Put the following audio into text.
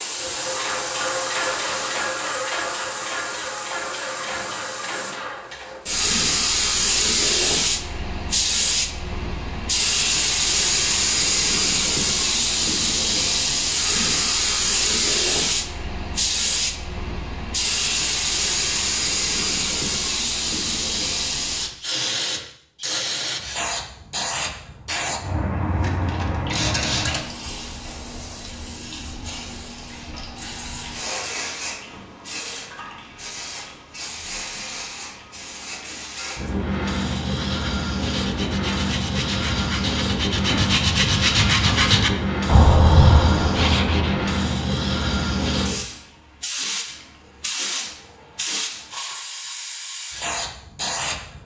(no speech)